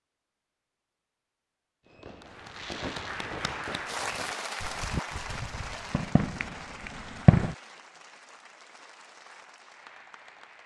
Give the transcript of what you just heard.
(no speech)